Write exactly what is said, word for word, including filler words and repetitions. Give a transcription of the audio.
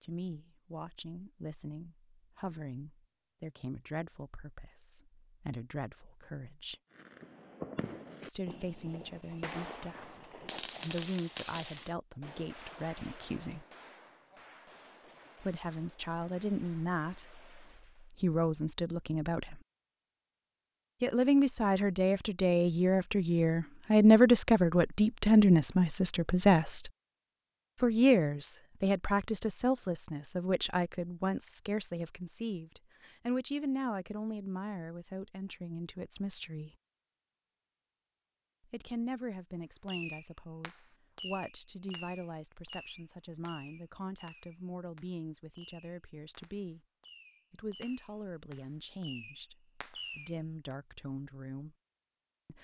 To me, watching, listening, hovering, there came a dreadful purpose and a dreadful courage. We stood facing each other in the deep dusk, and the wounds that I had dealt them gaped red and accusing. Good heavens, child, I didn't mean that. He rose and stood looking about him. Yet living beside her day after day, year after year, I had never discovered what deep tenderness my sister possessed. For years they had practiced a selflessness of which I could once scarcely have conceived, and which even now I could only admire without entering into its mystery. It can never have been explained, I suppose, what, to devitalized perception such as mine, the contact of mortal beings with each other appears to be. It was intolerably unchanged. A dim, dark-toned room,